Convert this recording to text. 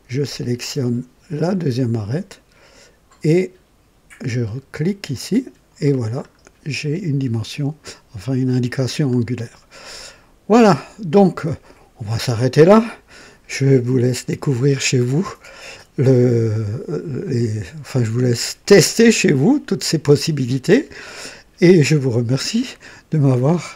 Je sélectionne la deuxième arête et je clique ici et voilà, j'ai une dimension, enfin une indication angulaire. Voilà, donc on va s'arrêter là. Je vous laisse découvrir chez vous, je vous laisse tester chez vous toutes ces possibilités et je vous remercie de m'avoir